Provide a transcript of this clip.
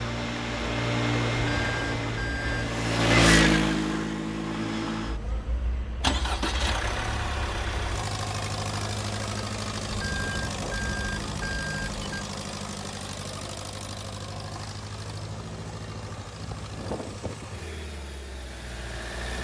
(no speech)